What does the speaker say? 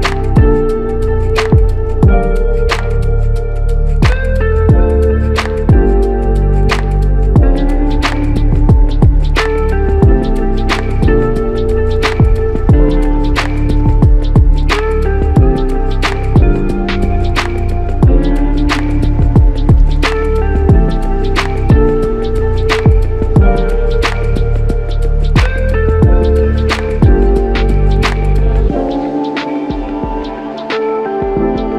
(no speech)